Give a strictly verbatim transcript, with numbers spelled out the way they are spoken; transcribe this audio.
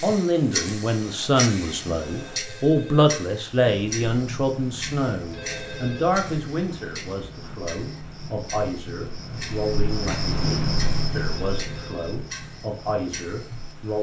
On Linden, when the sun was low, all bloodless lay the untrodden snow, and dark as winter was the flow of Iser rolling rapidly. There was the flow of Iser rolling